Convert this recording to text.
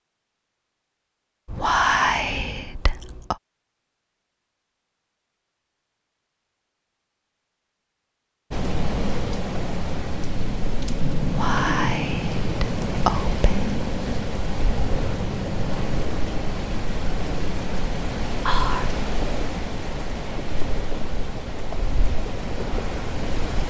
wide open.